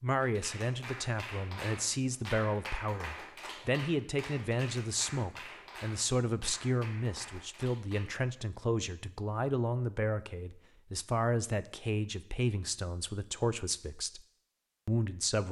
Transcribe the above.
Marius had entered the tap room and had seized the barrel of powder. Then he had taken advantage of the smoke and the sort of obscure mist which filled the entrenched enclosure to glide along the barricade as far as that cage of paving stones where the torch was fixed, wounded several